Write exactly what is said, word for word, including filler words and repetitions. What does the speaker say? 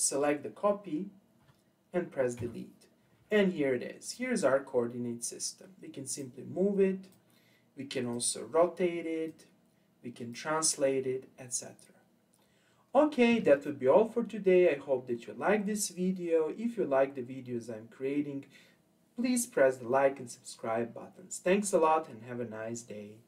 select the copy and press delete. And here it is. Here's our coordinate system. We can simply move it. We can also rotate it. We can translate it, et cetera. Okay, that would be all for today. I hope that you like this video. If you like the videos I'm creating, please press the like and subscribe buttons. Thanks a lot and have a nice day.